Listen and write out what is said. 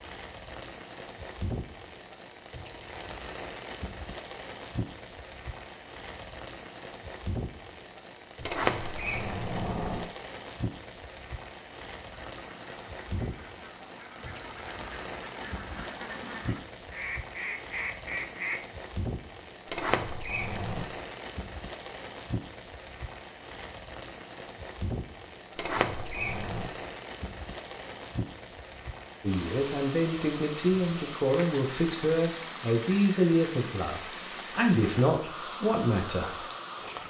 Yes, and the integrity and decorum will fit her as easily as a glove. And if not, what matter?